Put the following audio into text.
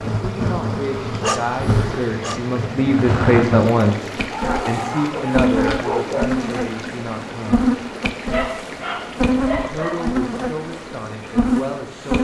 You must leave this place at once, and seek another who will certainly do not come. Turtle was so astonished as well as so